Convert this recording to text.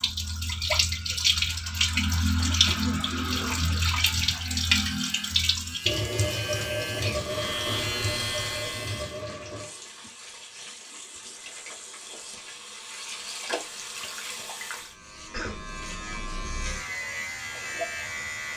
(no speech)